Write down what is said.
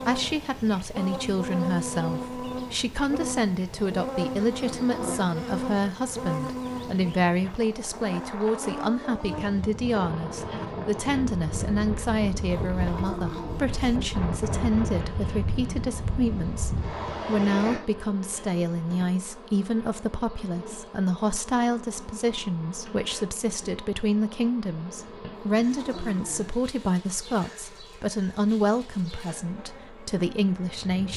As she had not any children herself, she condescended to adopt the illegitimate son of her husband, and invariably displayed towards the unhappy Candidianus the tenderness and anxiety of her own mother. Pretensions attended with repeated disappointments were now become stale in the eyes even of the populace, and the hostile dispositions which subsisted between the kingdoms rendered a prince supported by the Scots but an unwelcome present to the English nation.